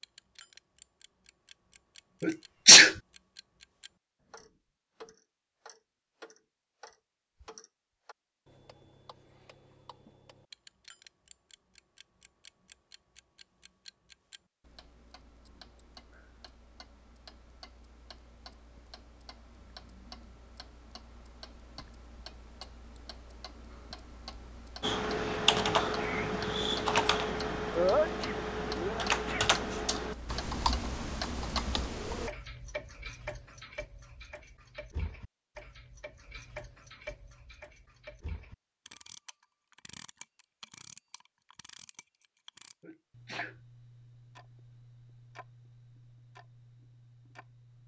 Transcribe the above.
(no speech)